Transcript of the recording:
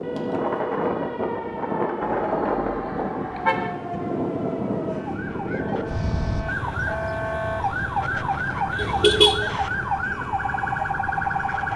(no speech)